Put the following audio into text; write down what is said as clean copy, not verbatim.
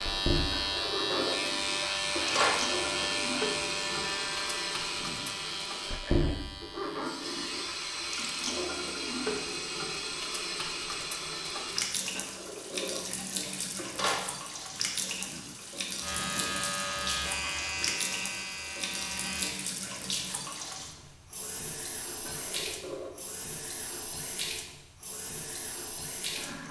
(no speech)